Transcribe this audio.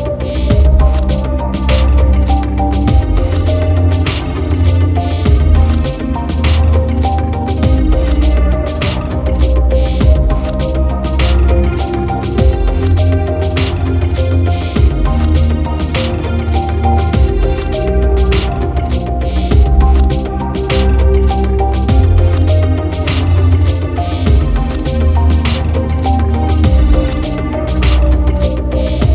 (no speech)